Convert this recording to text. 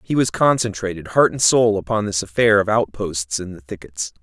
He was concentrated heart and soul upon this affair of outposts in the thickets.